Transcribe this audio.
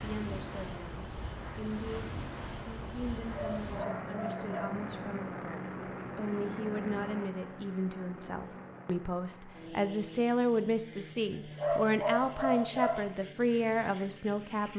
He understood now. Indeed, he seemed in some way to have understood almost from the first, only he would not admit it even to himself. Post, as the sailor would miss the sea, or an Alpine shepherd the free air of his snow-capped